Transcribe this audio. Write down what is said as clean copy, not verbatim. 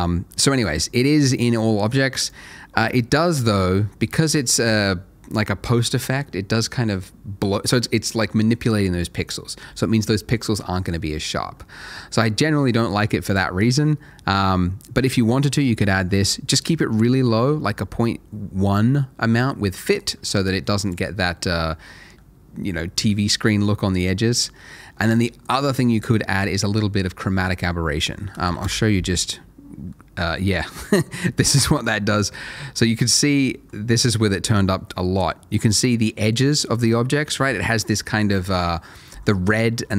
So anyways, it is in all objects. It does though, because it's like a post effect, it does kind of blow. So it's like manipulating those pixels. So it means those pixels aren't going to be as sharp. So I generally don't like it for that reason. But if you wanted to, you could add this. Just keep it really low, like a 0.1 amount with fit, so that it doesn't get that, you know, TV screen look on the edges. And then the other thing you could add is a little bit of chromatic aberration. I'll show you just, yeah, this is what that does. So you can see, this is with it turned up a lot. You can see the edges of the objects, right? It has this kind of, the red and